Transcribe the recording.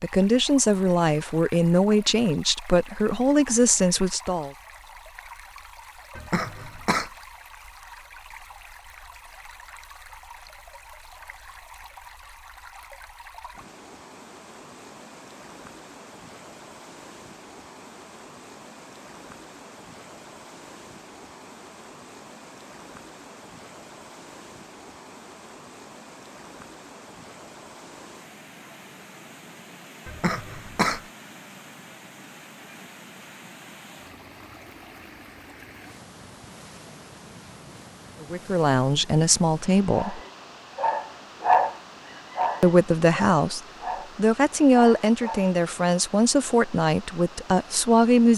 The conditions of her life were in no way changed, but her whole existence was stalled. A wicker lounge and a small table. The width of the house, the Ratignolles entertained their friends once a fortnight with a soirée musicale.